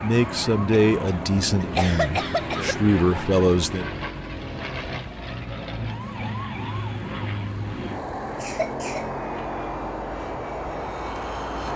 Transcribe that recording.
Make someday a decent end, shrewder fellows than...